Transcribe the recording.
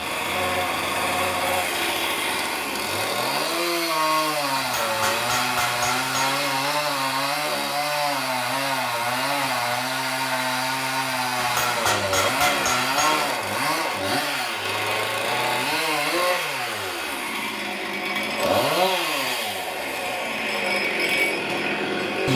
(no speech)